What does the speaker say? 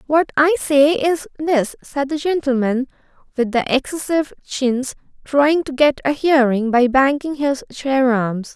What I say is this, said the gentleman with the excessive chins, trying to get a hearing by banging his chair arms.